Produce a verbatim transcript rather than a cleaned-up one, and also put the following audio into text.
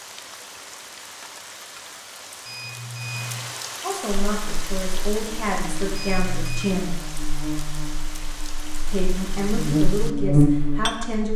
Also notice where his old cabin slips down to his chin. Occasionally, and look at the little gifts, half tangible.